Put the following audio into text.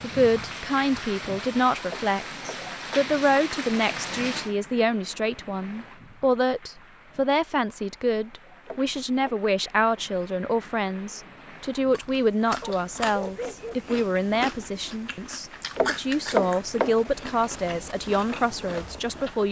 The good, kind people did not reflect that the road to the next duty is the only straight one, or that, for their fancied good, we should never wish our children or friends to do what we would not do ourselves, if we were in their position. That you saw Sir Gilbert Carstairs at yon crossroads just before